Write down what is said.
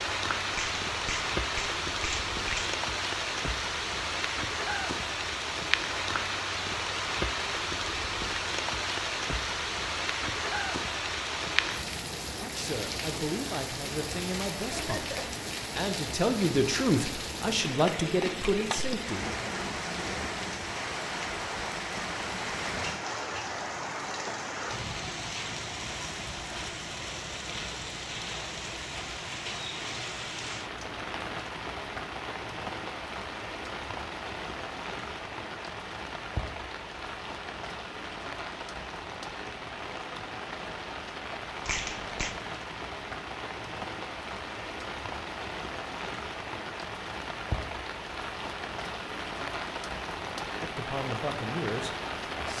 I believe I have the thing in my breast pocket. And to tell you the truth, I should like to get it put in safety. Upon the Buccaneers,